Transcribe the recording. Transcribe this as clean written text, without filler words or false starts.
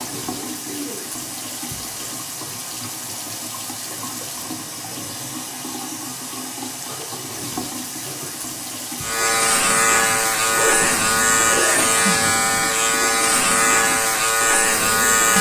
(no speech)